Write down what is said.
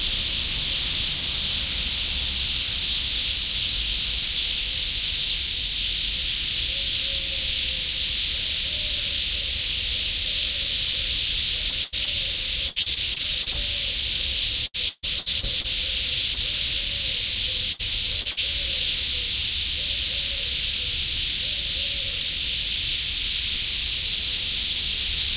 (no speech)